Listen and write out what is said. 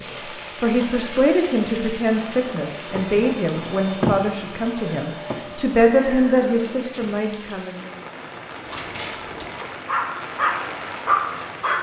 For he persuaded him to pretend sickness, and bade him, when his father should come to him, to beg of him that his sister might come and